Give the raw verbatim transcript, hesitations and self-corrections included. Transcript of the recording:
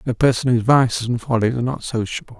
The person whose vices and follies are not sociable.